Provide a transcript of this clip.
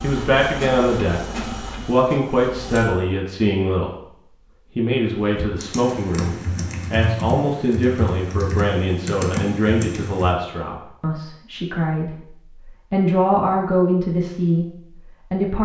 He was back again on the deck, walking quite steadily yet seeing little. He made his way to the smoking room, asked almost indifferently for a brandy and soda, and drained it to the last drop. She cried, and draw our go into the sea, and depart.